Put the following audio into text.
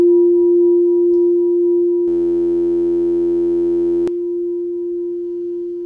(no speech)